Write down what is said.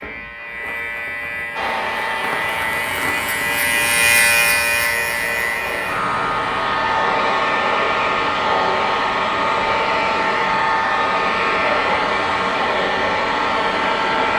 (no speech)